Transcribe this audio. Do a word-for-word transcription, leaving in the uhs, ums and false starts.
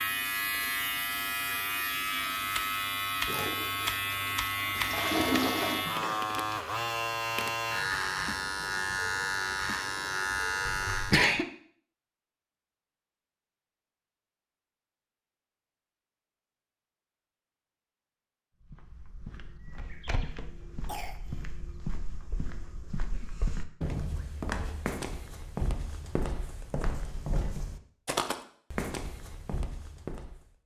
(no speech)